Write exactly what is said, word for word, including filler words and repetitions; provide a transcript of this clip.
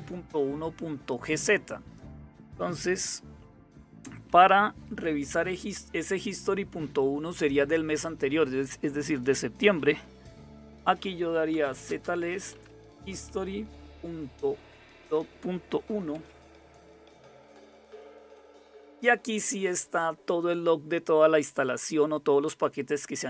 punto uno punto g z. Entonces, para revisar ese history punto uno sería del mes anterior, es decir, de septiembre. Aquí yo daría zlist history punto uno. Y aquí sí está todo el log de toda la instalación o todos los paquetes que se han